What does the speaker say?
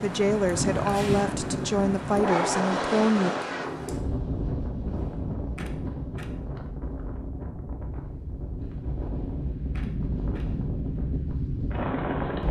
The jailers had all left to join the fighters in the throne room.